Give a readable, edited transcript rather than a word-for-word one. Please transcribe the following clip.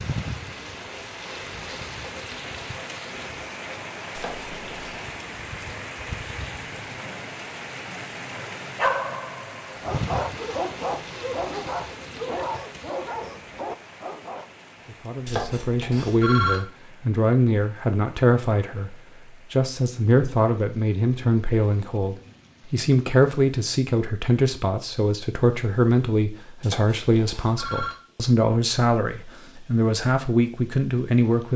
The thought of the separation awaiting her and drawing near had not terrified her, just as the mere thought of it made him turn pale and cold. He seemed carefully to seek out her tender spots so as to torture her mentally as harshly as possible. $1,000 salary, and there was half a week we couldn't do any work